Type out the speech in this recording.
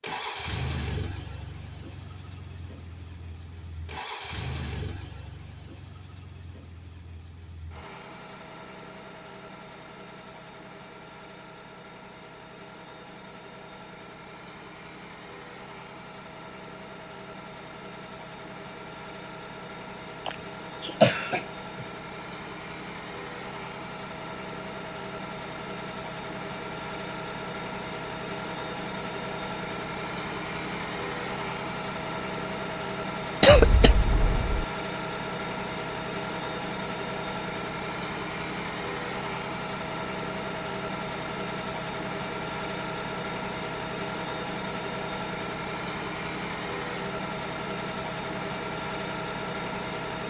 (no speech)